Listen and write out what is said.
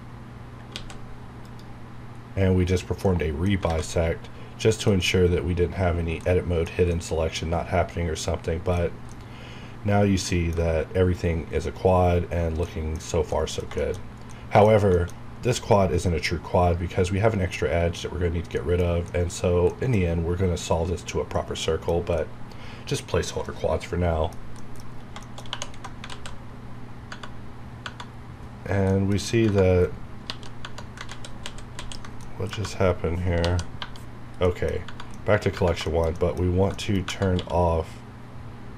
And we just performed a rebisect just to ensure that we didn't have any edit mode hidden selection not happening or something. But now you see that everything is a quad and looking so far so good. However, this quad isn't a true quad because we have an extra edge that we're going to need to get rid of, and so in the end we're going to solve this to a proper circle, but just placeholder quads for now. And we see that what just happened here. Okay, back to collection 1, but we want to turn off